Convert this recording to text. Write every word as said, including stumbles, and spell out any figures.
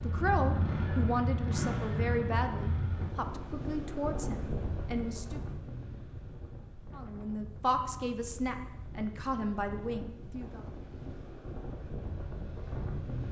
The crow, who wanted her supper very badly, hopped quickly towards him, and was stooping to tongue when the fox gave a snap and caught him by the wing.